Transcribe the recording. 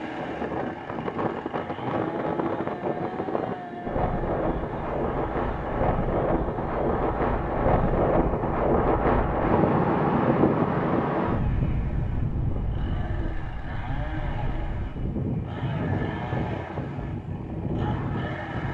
(no speech)